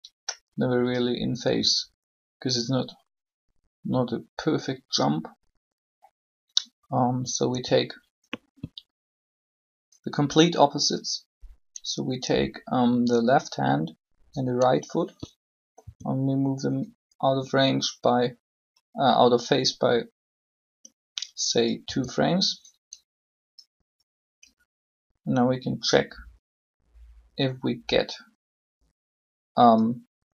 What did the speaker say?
never really in phase, because it's not a perfect jump. So we take the complete opposites. So we take the left hand and the right foot, and we move them out of range by out of phase by, say, 2 frames. Now we can check if we get